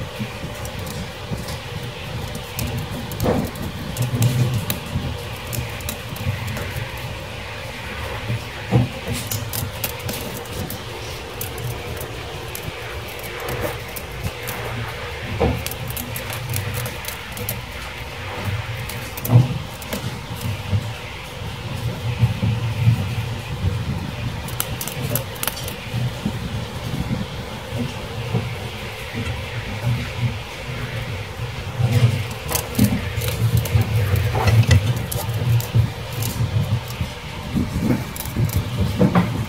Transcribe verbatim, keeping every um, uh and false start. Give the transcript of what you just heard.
(no speech)